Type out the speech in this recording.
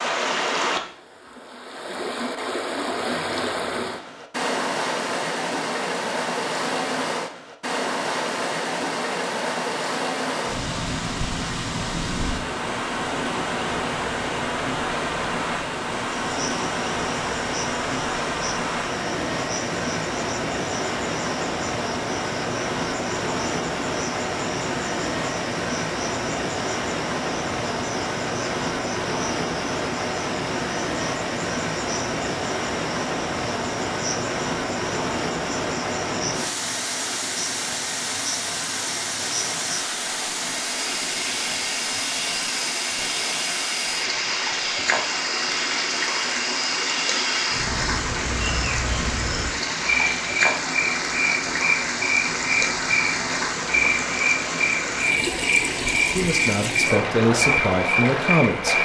You must not expect any supply from the comet.